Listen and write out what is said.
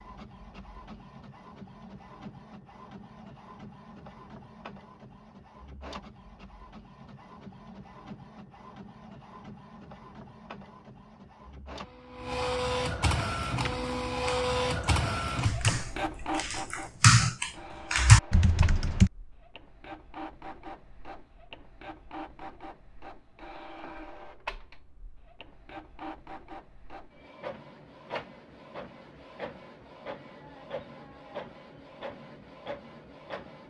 (no speech)